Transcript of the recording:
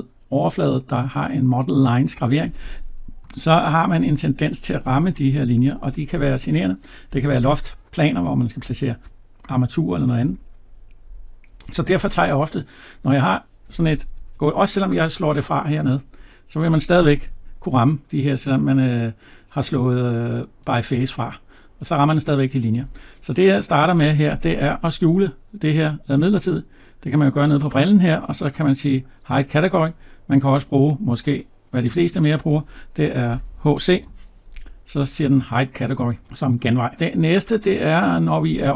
overflade, der har en model lines gravering, så har man en tendens til at ramme de her linjer, og de kan være generende. Det kan være loftplaner, hvor man skal placere armatur eller noget andet. Så derfor tager jeg ofte, når jeg har sådan et gulv, også selvom jeg slår det fra hernede, så vil man stadigvæk kunne ramme de her, selvom man har slået by face fra. Og så rammer man stadigvæk de linjer. Så det jeg starter med her, det er at skjule det her midlertidigt. Det kan man jo gøre nede på brillen her, og så kan man sige hide category. Man kan også bruge, måske hvad de fleste mere bruger, det er HC. Så siger den hide category som genvej. Det næste, det er, når vi er